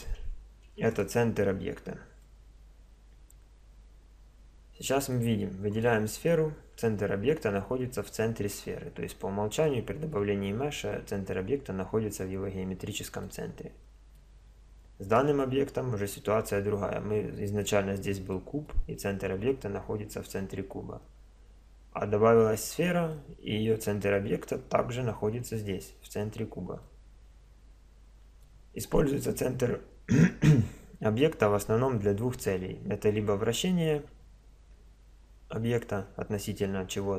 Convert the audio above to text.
Это центр объекта. Сейчас мы видим, выделяем сферу, центр объекта находится в центре сферы. То есть по умолчанию при добавлении меша центр объекта находится в его геометрическом центре. С данным объектом уже ситуация другая. Изначально здесь был куб, и центр объекта находится в центре куба. А добавилась сфера, и ее центр объекта также находится здесь, в центре куба. Используется центр объекта в основном для двух целей. Это либо вращение объекта относительно чего-то,